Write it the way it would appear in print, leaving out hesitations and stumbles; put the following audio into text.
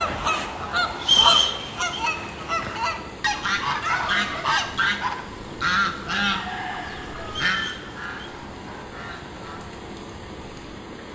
(no speech)